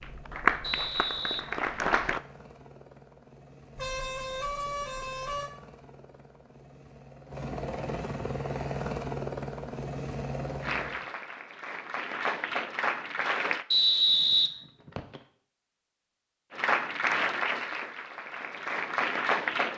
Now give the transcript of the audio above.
(no speech)